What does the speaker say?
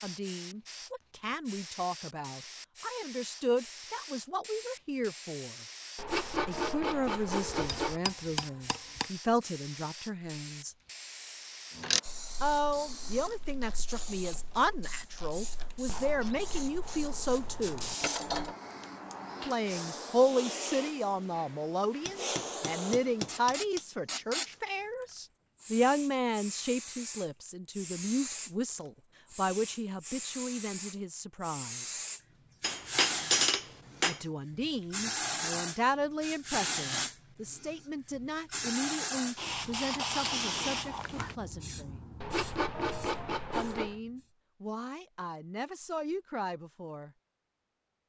Dean, what can we talk about? I understood that was what we were here for. A quiver of resistance ran through her. He felt it and dropped her hands. Oh, the only thing that struck me as unnatural was their making you feel so too. Playing Holy City on the melodeon and knitting tidies for church fairs? The young man shaped his lips into the mute whistle by which he habitually vented his surprise. But to Undine, though undoubtedly impressive, the statement did not immediately present itself as a subject for pleasantry. Undine, why, I never saw you cry before.